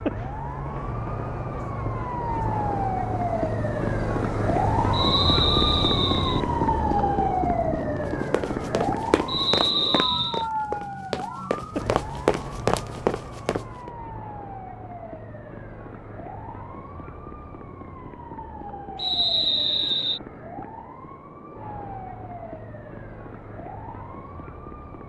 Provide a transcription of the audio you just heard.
(no speech)